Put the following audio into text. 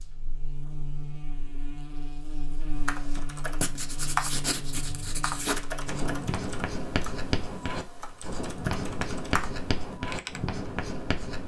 (no speech)